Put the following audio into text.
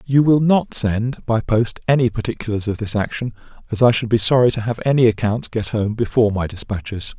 You will not send by post any particulars of this action, as I should be sorry to have any accounts get home before my dispatches.